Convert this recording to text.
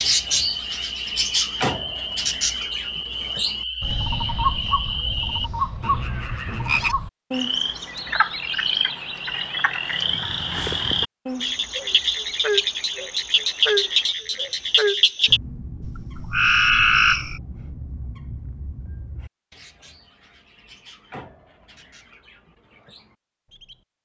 (no speech)